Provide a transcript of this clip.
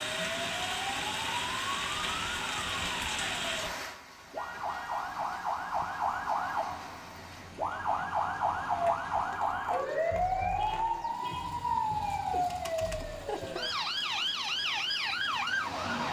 (no speech)